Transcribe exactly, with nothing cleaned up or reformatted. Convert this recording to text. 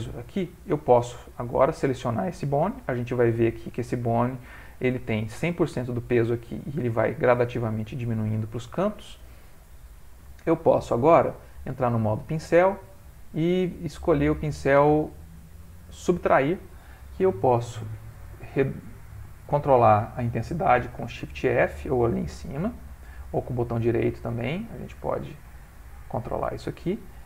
Aqui eu posso agora selecionar esse bone, a gente vai ver aqui que esse bone ele tem cem por cento do peso aqui e ele vai gradativamente diminuindo para os cantos. Eu posso agora entrar no modo pincel e escolher o pincel subtrair, que eu posso controlar a intensidade com Shift F ou ali em cima, ou com o botão direito também, a gente pode controlar isso aqui.